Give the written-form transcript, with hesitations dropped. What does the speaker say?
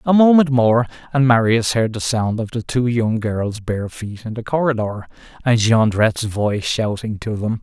A moment more, and Marius heard the sound of the two young girls' bare feet in the corridor, and Jondrette's voice shouting to them,